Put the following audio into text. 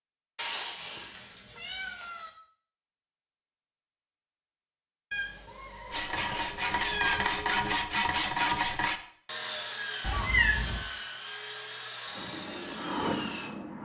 (no speech)